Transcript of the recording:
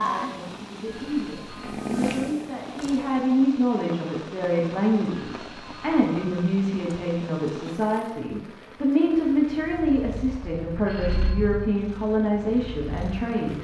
He had in his knowledge of its various languages, and in the views he had taken of its society, the means of materially assisting the progress of European colonisation and trade.